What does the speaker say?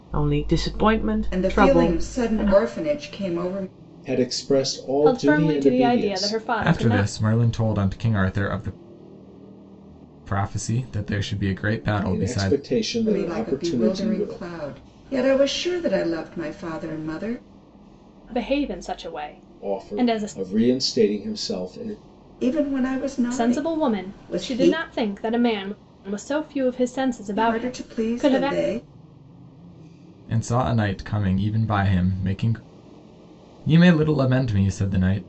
Only disappointment and the feeling of sudden orphanage came over me. Had expressed all duty and obedience. After this, Merlin told unto King Arthur of the prophecy that there should be a great battle beside expectation that an opportunity would cloud. Yet I was sure that I loved my father and mother. Behave in such a way, and as of reinstating himself in it. Even when I was not a sensible woman, she did not think that a man with so few of his senses about him could have acted. And saw a knight coming even by him, making. Ye may little amend me, said the knight,